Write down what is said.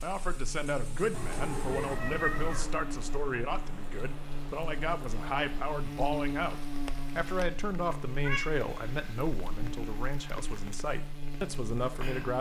I offered to send out a good man for when old Liverpill starts a story it ought to be good, but all I got was a high-powered bawling out. After I had turned off the main trail, I met no one until the ranch house was in sight. This was enough for me to grab